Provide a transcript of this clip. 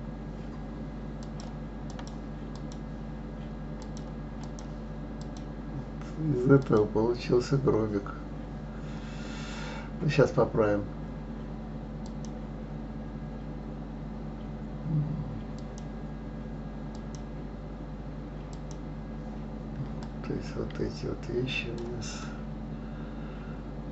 Из этого получился гробик. Сейчас поправим. То есть вот эти вот вещи у нас